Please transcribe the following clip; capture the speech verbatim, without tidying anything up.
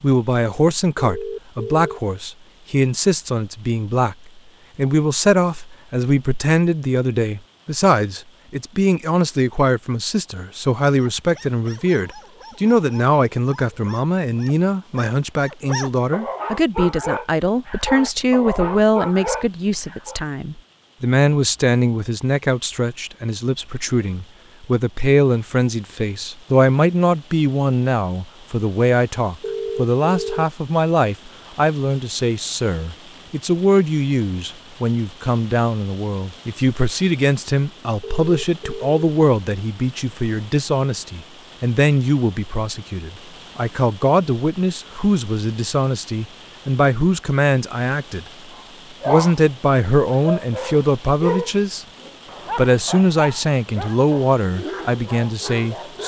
We will buy a horse and cart, a black horse. He insists on its being black. And we will set off as we pretended the other day. Besides, it's being honestly acquired from a sister, so highly respected and revered. Do you know that now I can look after Mama and Nina, my hunchback angel daughter? A good bee does not idle, but turns to with a will and makes good use of its time. The man was standing with his neck outstretched and his lips protruding, with a pale and frenzied face. Though I might not be one now for the way I talk. For the last half of my life, I've learned to say sir. It's a word you use when you've come down in the world. If you proceed against him, I'll publish it to all the world that he beat you for your dishonesty, and then you will be prosecuted. I call God to witness whose was the dishonesty, and by whose commands I acted. Wasn't it by her own and Fyodor Pavlovich's? But as soon as I sank into low water, I began to say